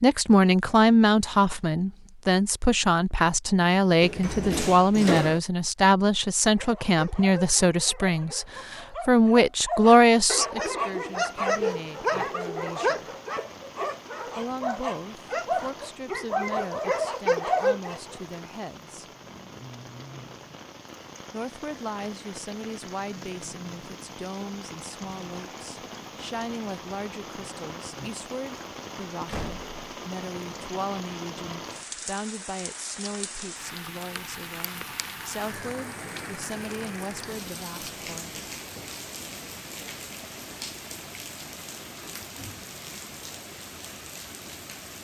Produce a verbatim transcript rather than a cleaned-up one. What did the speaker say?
Next morning climb Mount Hoffman, thence push on past Tenaya Lake into the Tuolumne Meadows and establish a central camp near the Soda Springs, from which glorious excursions can be made at your leisure. Along both, fork strips of meadow extend almost to their heads. Northward lies Yosemite's wide basin with its domes and small lakes, shining like larger crystals. Eastward, the rocky, meadowy Tuolumne region, bounded by its snowy peaks in glorious array. Southward, Yosemite, and westward, the vast forest.